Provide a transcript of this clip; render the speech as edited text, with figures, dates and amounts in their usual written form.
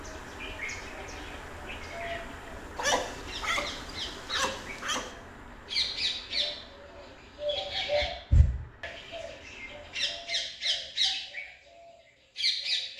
(no speech)